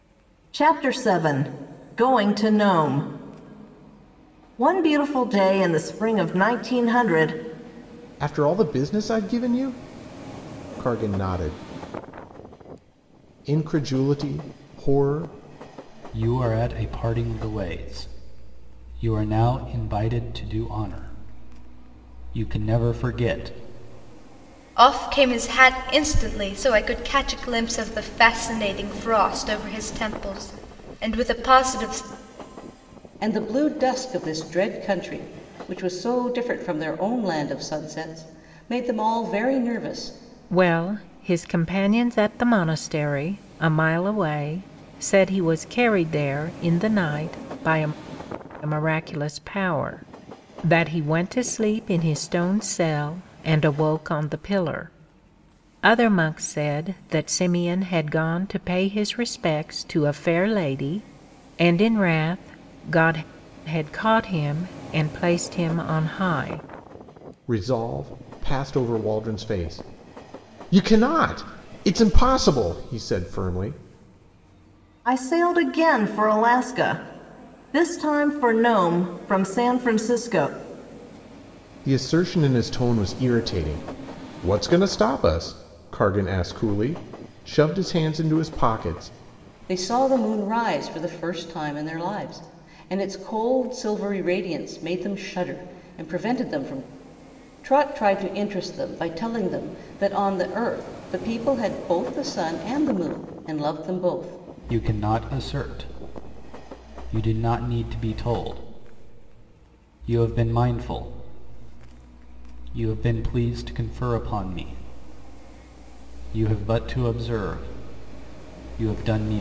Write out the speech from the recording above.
Chapter 7. Going to Nome. One beautiful day in the spring of 1900. After all the business I've given you? Cargan nodded. Incredulity, horror. You are at a parting of the ways. You are now invited to do honor. You can never forget. Off came his hat instantly, so I could catch a glimpse of the fascinating frost over his temples, and with a positive... And the blue dusk of this dread country, which was so different from their own land of sunsets, made them all very nervous. Well, his companions at the monastery, a mile away, said he was carried there in the night by a miraculous power, that he went to sleep in his stone cell and awoke on the pillar. Other monks said that Simeon had gone to pay his respects to a fair lady, and in wrath God had caught him and placed him on high. Resolve passed over Waldron's face. "You cannot! It's impossible," he said firmly. I sailed again for Alaska, this time for Nome from San Francisco. The assertion in his tone was irritating. "What's going to stop us?" Cargan asked coolly, shoved his hands into his pockets. They saw the moon rise for the first time in their lives, and its cold, silvery radiance made them shudder and prevented them from... Trot tried to interest them by telling them that on the earth the people had both the sun and the moon and loved them both. You cannot assert. You did not need to be told. You have been mindful. You have been pleased to confer upon me. You have but to observe. You have done me